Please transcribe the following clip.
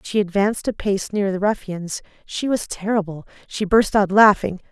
She advanced a pace near the ruffians. She was terrible. She burst out laughing.